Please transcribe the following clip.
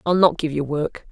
I'll not give you work.